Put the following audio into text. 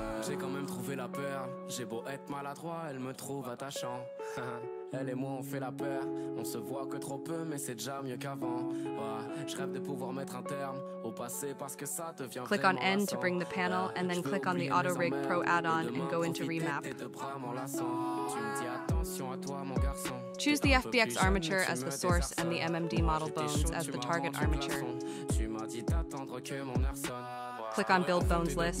J'ai quand même trouvé la perle. J'ai beau être maladroit, elle me trouve attachant. Elle et moi on fait la paire. On se voit que trop peu mais c'est déjà mieux qu'avant. Ouais, je rêve de pouvoir mettre un terme au passé parce que ça devient. Click on N to bring the panel and then click on the AutoRig Pro add-on and go into Remap. Choose the FBX armature as the source and the MMD model bones as the target armature. Click on Build Bones list.